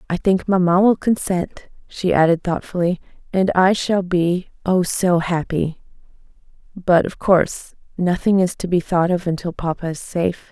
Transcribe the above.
I think Maman will consent," she added thoughtfully, "and I shall be, oh, so happy. But, of course, nothing is to be thought of until Papa is safe.